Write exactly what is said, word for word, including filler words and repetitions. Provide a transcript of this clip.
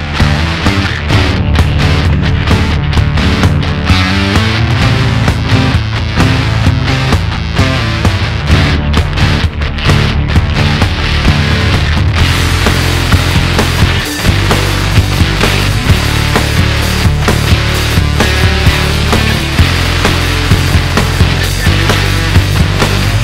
(no speech)